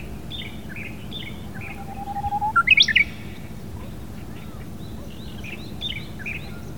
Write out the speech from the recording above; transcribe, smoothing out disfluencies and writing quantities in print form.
(no speech)